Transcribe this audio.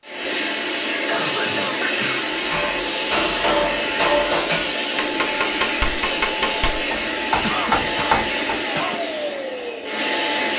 (no speech)